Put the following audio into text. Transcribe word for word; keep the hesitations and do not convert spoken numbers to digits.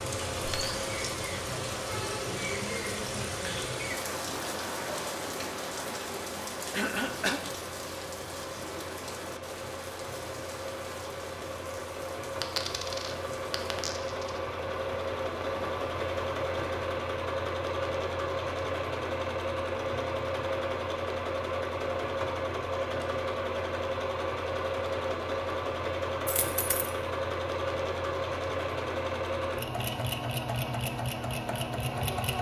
(no speech)